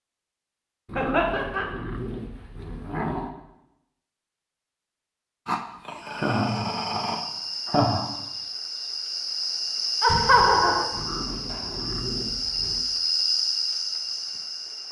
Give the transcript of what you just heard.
(no speech)